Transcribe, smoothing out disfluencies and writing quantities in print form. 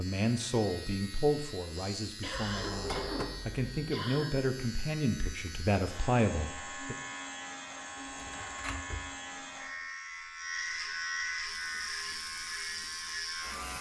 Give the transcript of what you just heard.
The man's soul being told for rises before my mind. I can think of no better companion picture to that of Pliable.